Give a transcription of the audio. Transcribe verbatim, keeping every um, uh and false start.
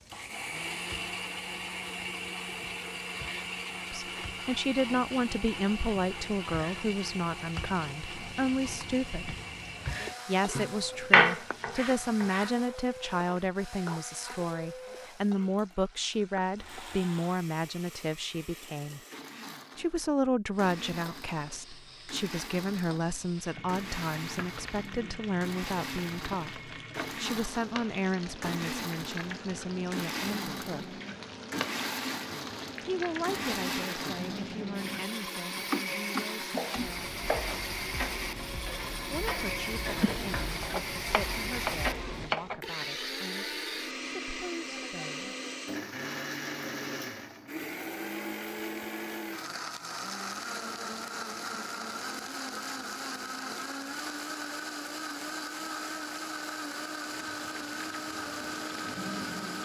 And she did not want to be impolite to a girl who was not unkind, only stupid. Yes, it was true. To this imaginative child, everything was a story, and the more books she read, the more imaginative she became. She was a little drudge and outcast. She was given her lessons at odd times and expected to learn without being taught. She was sent on errands by Miss Minchin, Miss Amelia, and the cook. You will like it, I dare say, if you learn anything. One of her chief entertainments was to sit in her bed and walk about it and suppose things.